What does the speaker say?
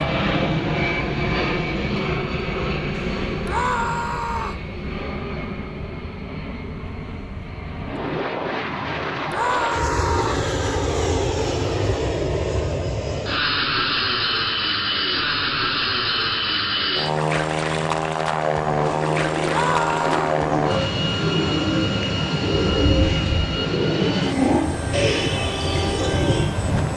(no speech)